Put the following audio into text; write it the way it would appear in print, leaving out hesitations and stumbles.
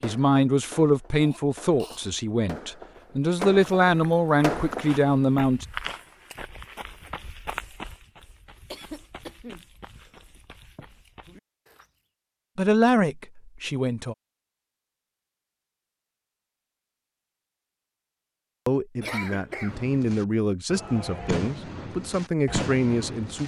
His mind was full of painful thoughts as he went, and as the little animal ran quickly down the mountain, "But Alaric," she went on. Though it be not contained in the real existence of things, but something extraneous and